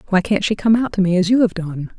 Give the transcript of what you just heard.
Why can't she come out to me as you have done?